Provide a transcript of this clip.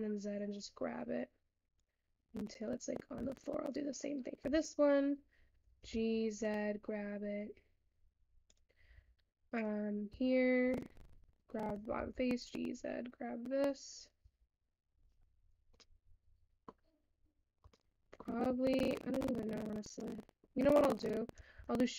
and then Z and just grab it until it's like on the floor. I'll do the same thing for this one. G, Z, grab it. Here, grab the bottom face, G, Z, grab this. Probably, I don't even know, honestly. You know what I'll do? I'll do